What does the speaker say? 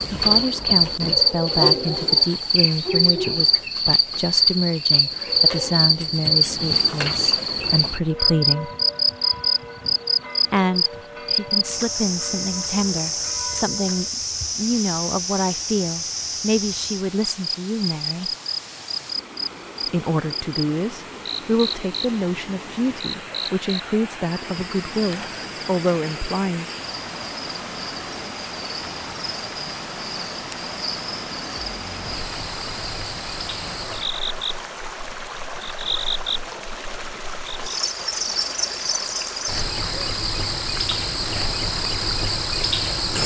The father's countenance fell back into the deep gloom from which it was but just emerging at the sound of Mary's sweet voice and pretty pleading. "And if you can slip in something tender, something, you know, of what I feel, maybe she would listen to you, Mary." "In order to do this, we will take the notion of duty, which includes that of a good will, although implying